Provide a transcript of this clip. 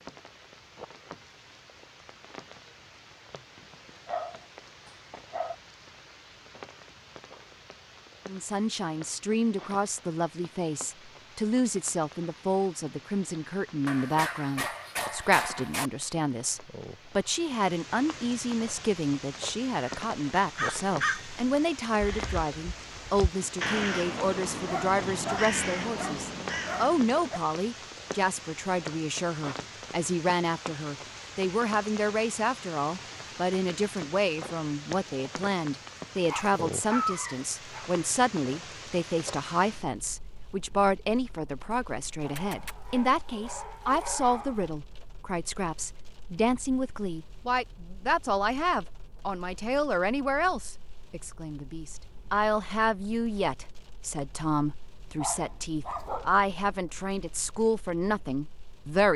Sunshine streamed across the lovely face, to lose itself in the folds of the crimson curtain in the background. Scraps didn't understand this, but she had an uneasy misgiving that she had a cotton back herself. And when they tired of driving, old Mr. King gave orders for the drivers to rest their horses. "Oh no, Polly," Jasper tried to reassure her as he ran after her. They were having their race after all, but in a different way from what they had planned. They had traveled some distance when suddenly they faced a high fence, which barred any further progress straight ahead. "In that case, I've solved the riddle," cried Scraps, dancing with glee. "Why, that's all I have, on my tail or anywhere else," exclaimed the beast. "I'll have you yet," said Tom, through set teeth. "I haven't trained at school for nothing. Very